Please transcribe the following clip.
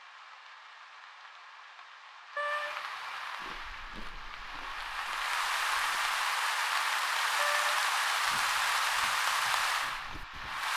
(no speech)